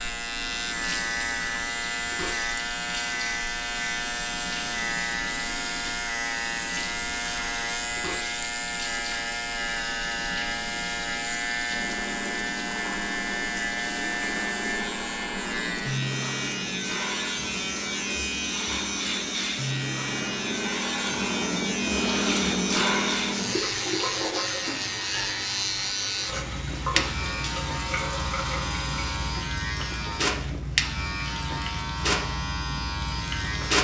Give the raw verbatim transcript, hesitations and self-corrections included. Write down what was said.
(no speech)